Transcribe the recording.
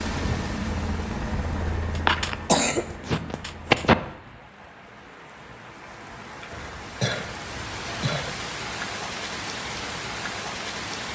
(no speech)